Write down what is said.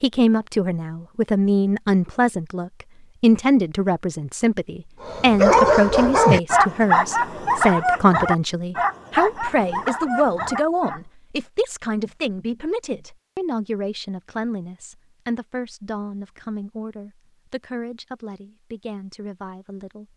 He came up to her now with a mean, unpleasant look, intended to represent sympathy, and, approaching his face to hers, said confidentially, "How, pray, is the world to go on, if this kind of thing be permitted?" The inauguration of cleanliness, and the first dawn of coming order, the courage of Letty began to revive a little.